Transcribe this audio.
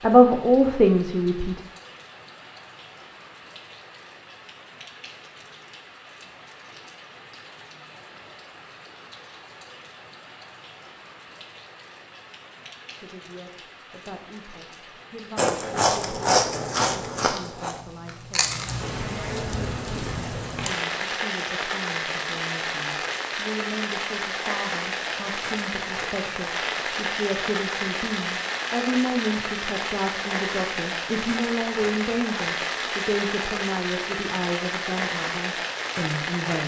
Above all things, he repeated, as yet, but that impulse, his life, for life tale, succeeded the silence of their meeting. He remained a sort of father, not seen but respected, which he had hitherto been. Every moment he kept asking the doctor, is he no longer in danger? He gazed upon Marius with the eyes of a grandmother, in vain.